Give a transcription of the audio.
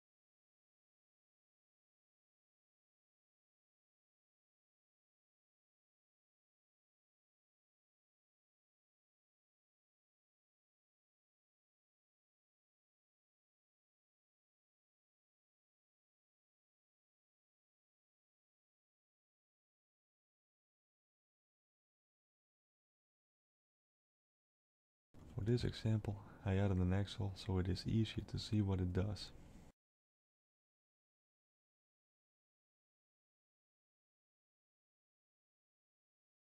For this example, I added an axle so it is easier to see what it does.